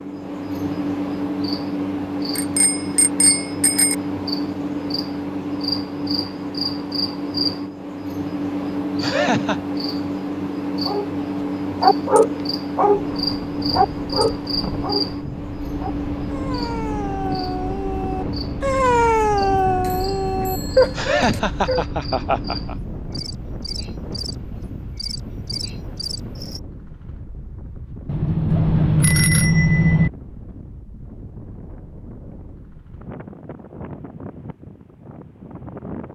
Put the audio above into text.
(no speech)